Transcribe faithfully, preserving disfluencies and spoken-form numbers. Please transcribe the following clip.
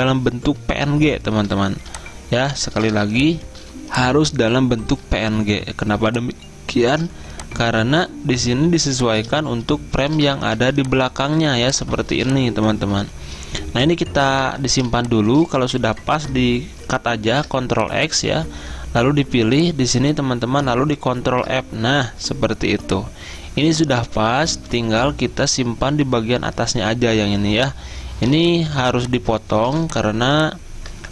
dalam bentuk P N G teman-teman ya. Sekali lagi harus dalam bentuk P N G. Kenapa demikian? Karena di sini disesuaikan untuk frame yang ada di belakangnya ya, seperti ini teman-teman. Nah ini kita disimpan dulu. Kalau sudah pas di cut aja, Ctrl X ya, lalu dipilih di sini teman-teman, lalu di Ctrl F. Nah seperti itu. Ini sudah pas, tinggal kita simpan di bagian atasnya aja yang ini ya. Ini harus dipotong karena